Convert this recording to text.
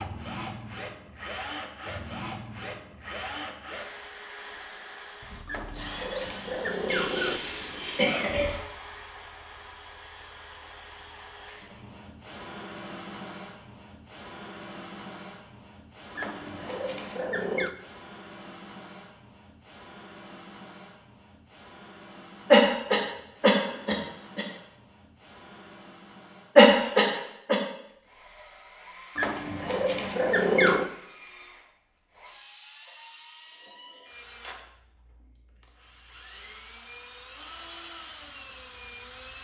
(no speech)